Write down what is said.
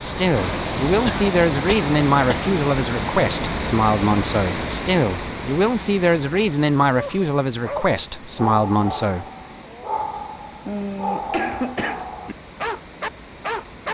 Still, you will see there is reason in my refusal of his request, smiled Monceux. Still, you will see there is reason in my refusal of his request, smiled Monceux.